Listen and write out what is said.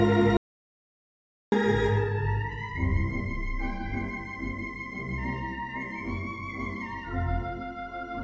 (no speech)